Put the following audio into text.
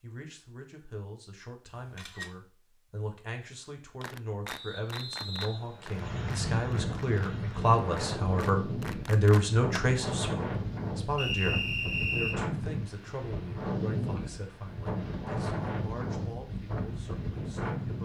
He reached the ridge of hills a short time afterward, and looked anxiously toward the north for evidence of the Mohawk camp. The sky was clear and cloudless, however, and there was no trace of smoke. Spotted Deer, there are two things that trouble me, Running Fox said finally. I saw a large ball eating old circle